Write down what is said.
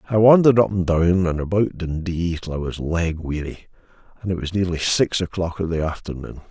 I wandered up and down and about Dundee till I was leg-weary, and it was nearly 6 o'clock of the afternoon.